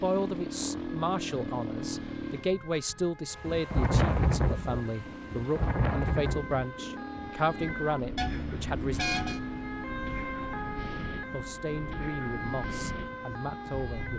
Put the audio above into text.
Despoiled of its martial honours, the gateway still displayed the achievements of the family, the rook and the fatal branch, carved in granite, which had risen, though stained green with moss and mapped over with